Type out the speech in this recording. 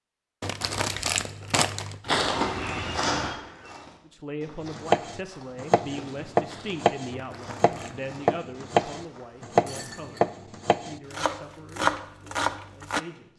which lay upon the black tessellation, being less distinct in the outline than the others upon the white or colored, either as sufferers or as agents.